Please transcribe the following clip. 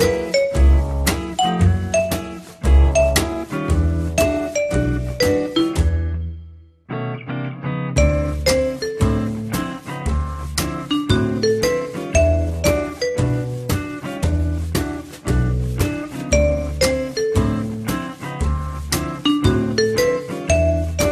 (no speech)